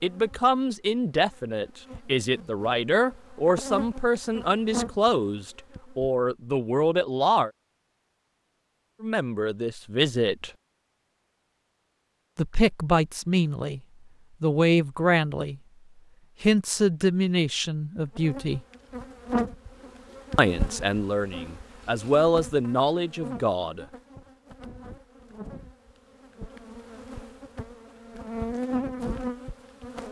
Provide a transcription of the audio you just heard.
it becomes indefinite. Is it the writer, or some person undisclosed, or the world at large? Remember this visit. The pick bites meanly, the wave grandly, hints a diminution of beauty. Science and learning, as well as the knowledge of God.